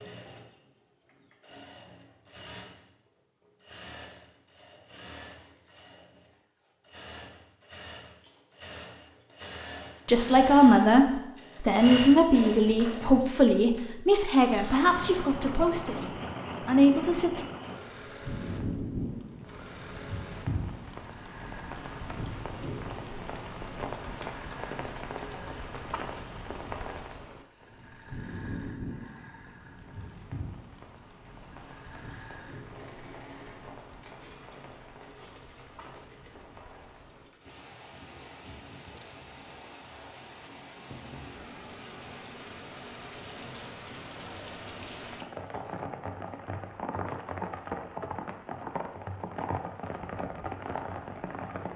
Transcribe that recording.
Just like our mother. Then looking up eagerly, hopefully, Miss Heger, perhaps you've got to post it. Unable to sit...